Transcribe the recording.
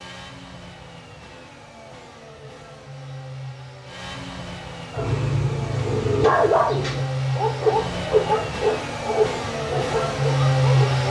(no speech)